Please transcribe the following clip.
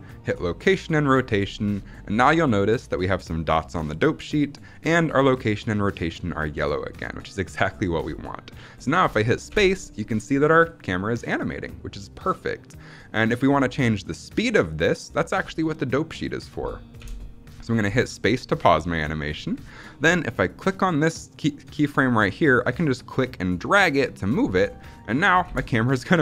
Hit location and rotation, and now you'll notice that we have some dots on the dope sheet, and our location and rotation are yellow again, which is exactly what we want. So now if I hit space, you can see that our camera is animating, which is perfect. And if we want to change the speed of this, that's actually what the dope sheet is for. So I'm going to hit space to pause my animation. Then if I click on this keyframe right here, I can just click and drag it to move it. And now my camera is going to